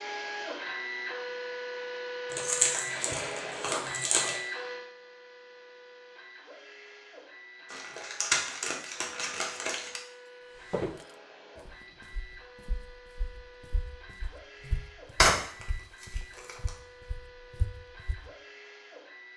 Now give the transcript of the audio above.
(no speech)